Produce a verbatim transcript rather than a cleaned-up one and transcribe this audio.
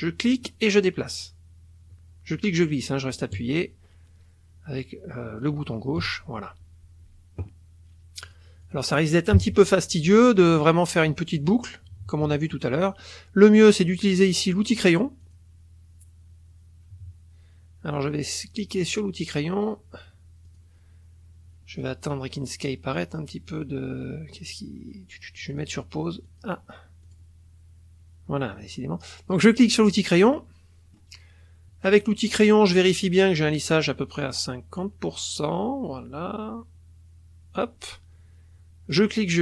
Je clique et je déplace. Je clique, je glisse, hein, je reste appuyé avec euh, le bouton gauche, voilà. Alors ça risque d'être un petit peu fastidieux de vraiment faire une petite boucle, comme on a vu tout à l'heure. Le mieux, c'est d'utiliser ici l'outil crayon. Alors je vais cliquer sur l'outil crayon. Je vais attendre qu'Inkscape arrête un petit peu de... Qu'est-ce qui... Je vais mettre sur pause. Ah. Voilà, décidément. Donc je clique sur l'outil crayon. Avec l'outil crayon, je vérifie bien que j'ai un lissage à peu près à cinquante pour cent. Voilà. Hop. Je clique, je